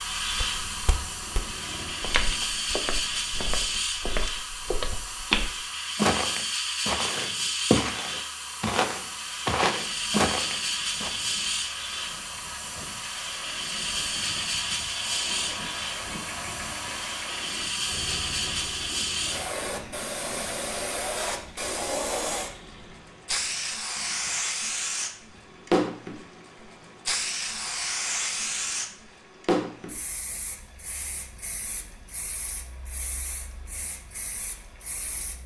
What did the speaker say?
(no speech)